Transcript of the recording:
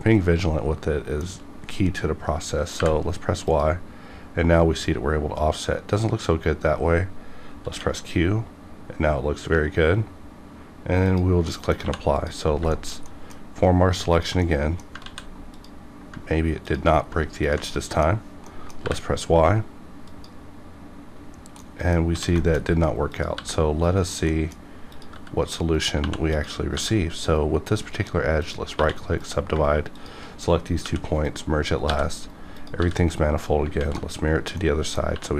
being vigilant with it is key to the process. So let's press Y, and now we see that we're able to offset. It doesn't look so good that way. Let's press Q, and now it looks very good. And we'll just click and apply. So let's form our selection again. Maybe it did not break the edge this time. Let's press Y, and we see that it did not work out. So let us see what solution we actually received. So with this particular edge, let's right click, subdivide, select these 2 points, merge at last. Everything's manifold again. Let's mirror it to the other side. So we